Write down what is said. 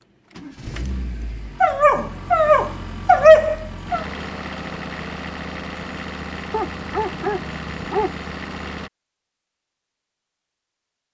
(no speech)